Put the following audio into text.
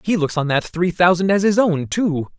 He looks on that 3000 as his own, too.